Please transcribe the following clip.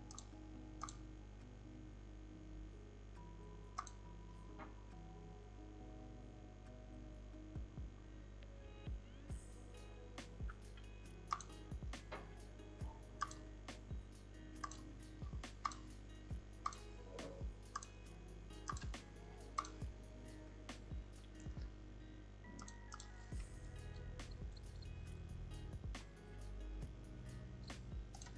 (no speech)